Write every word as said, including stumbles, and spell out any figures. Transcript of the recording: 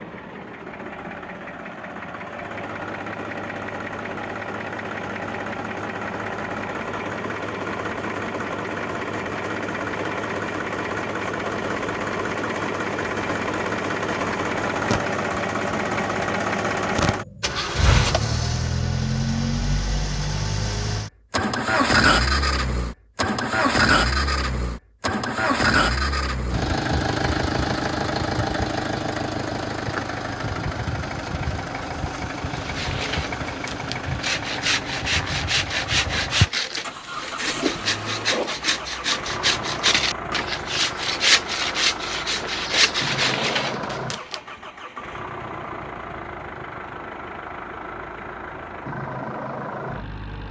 (no speech)